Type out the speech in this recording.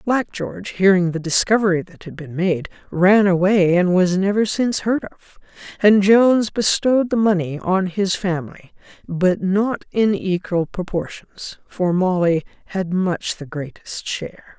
Black George, hearing the discovery that had been made, ran away and was never since heard of, and Jones bestowed the money on his family, but not in equal proportions, for Molly had much the greatest share.